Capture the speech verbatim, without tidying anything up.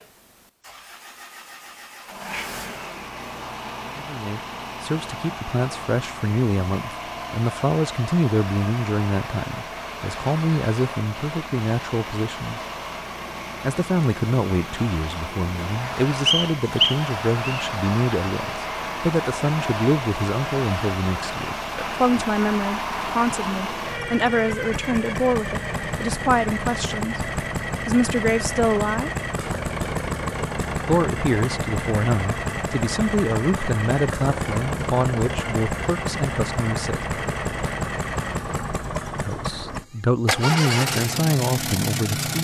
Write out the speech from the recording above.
It serves to keep the plants fresh for nearly a month, and the flowers continue their blooming during that time, as calmly as if in perfectly natural positions. As the family could not wait two years before moving, it was decided that the change of residence should be made at once, but that the son should live with his uncle until the next year. It clung to my memory, haunted me, and ever as it returned it bore with it the disquieting questions. Is Mister Graves still alive? Or it appears, to the foreknown, to be simply a roofed and matted platform upon which both clerks and customers sit. House, doubtless wondering it and sighing often over the